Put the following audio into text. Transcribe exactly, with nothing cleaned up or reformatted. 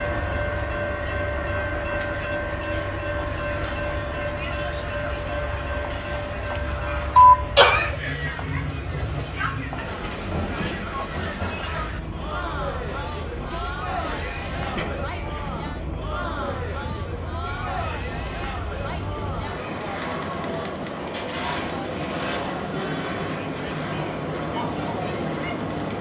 (no speech)